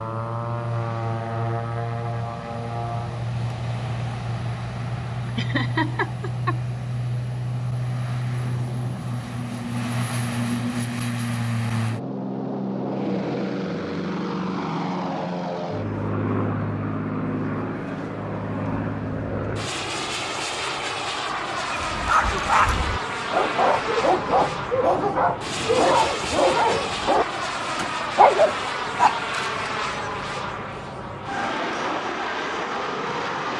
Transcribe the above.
(no speech)